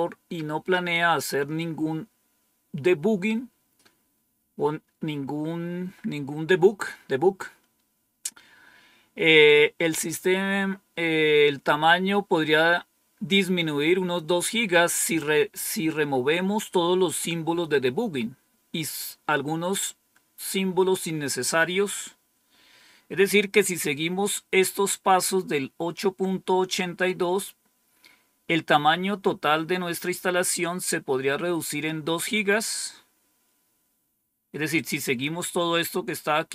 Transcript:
y no planea hacer ningún debugging o ningún debug. El sistema, el tamaño podría disminuir unos 2 GB si removemos todos los símbolos de debugging y algunos símbolos innecesarios. Es decir, que si seguimos estos pasos del 8.82, el tamaño total de nuestra instalación se podría reducir en 2 GB. Es decir, si seguimos todo esto que está aquí,